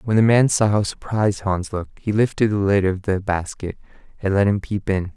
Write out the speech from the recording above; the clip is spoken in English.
When the man saw how surprised Hans looked, he lifted the lid of the basket and let him peep in.